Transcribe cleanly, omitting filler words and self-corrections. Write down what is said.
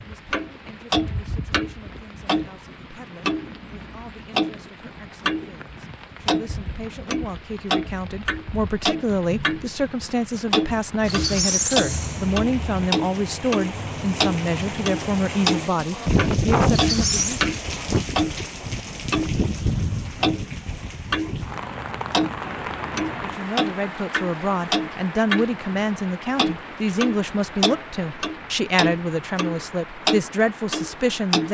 Miss Peyton entered into the situation of things in the house of the peddler with all the interest of her excellent feelings. She listened patiently while Katy recounted, more particularly, the circumstances of the past night as they had occurred. The morning found them all restored in some measure to their former ease of body, with the exception of the youth. But you know the redcoats are abroad, and done Woody commands in the county. These English must be looked to," she added with a tremulous lip. "This dreadful suspicion